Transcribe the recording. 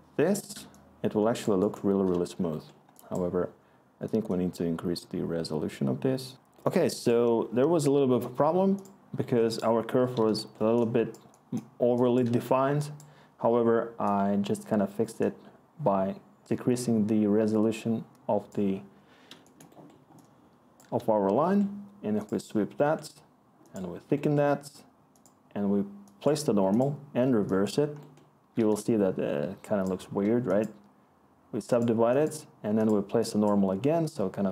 this, it will actually look really, really smooth. However, I think we need to increase the resolution of this. Okay, so there was a little bit of a problem because our curve was a little bit overly defined. However, I just kind of fixed it by decreasing the resolution of our line. And if we sweep that and we thicken that and we place the normal and reverse it, you will see that it kind of looks weird, right? We subdivide it and then we place the normal again, so it kind of